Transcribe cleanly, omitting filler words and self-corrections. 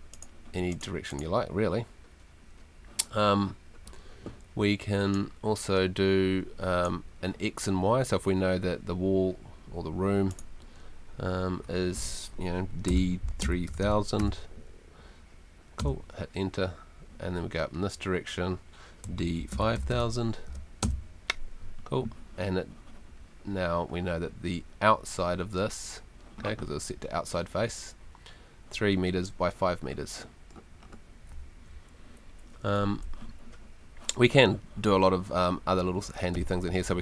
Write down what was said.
any direction you like, really. We can also do an X and Y, so if we know that the wall or the room is, you know, D3000, cool, hit enter, and then we go up in this direction, D5000, cool, and now we know that the outside of this, okay, because it was set to outside face, 3 meters by 5 meters. We can do a lot of other little handy things in here, so we